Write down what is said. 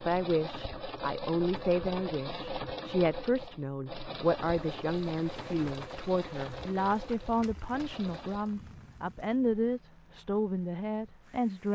I wish, I only say that I wish, she had first known what are this young man's feelings toward her. Last they found a puncheon of rum, upended it, stove in the head, and